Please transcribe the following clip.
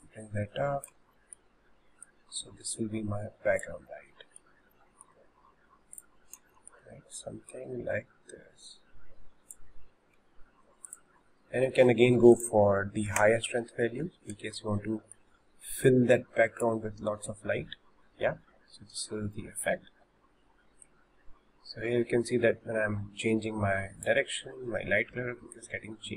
bring that up. So this will be my background light, right? Something like this. And you can again go for the higher strength values in case you want to fill that background with lots of light. Yeah, so this is the effect. So here you can see that when I'm changing my direction, my light color is getting changed.